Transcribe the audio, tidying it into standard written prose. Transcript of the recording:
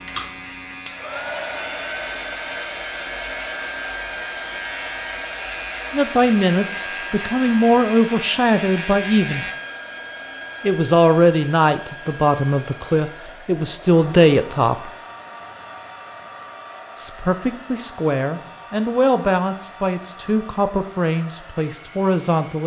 Minute by minute, becoming more overshadowed by evening. It was already night at the bottom of the cliff. It was still day at top. It's perfectly square and well balanced by its two copper frames placed horizontally